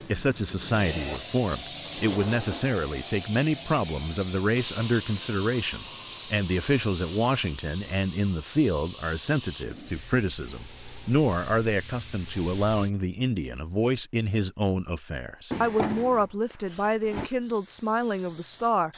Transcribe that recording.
If such a society were formed, it would necessarily take many problems of the race under consideration, and the officials at Washington and in the field are sensitive to criticism. Nor are they accustomed to allowing the Indian a voice in his own affairs. I was more uplifted by the enkindled smiling of the star